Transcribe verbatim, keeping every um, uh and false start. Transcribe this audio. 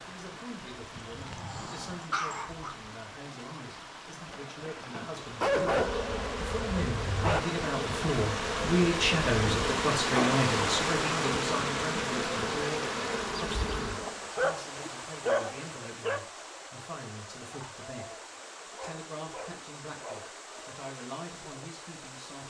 There's a point here looking at it. There's something so important about hands and eyes. Isn't that Richard and her husband? For a minute, thinking about the floor, weird shadows of the clustering items spreading the design of the and finally to the foot of the bed. Telegraphed Captain Blackwood that I relied upon his keeping the staff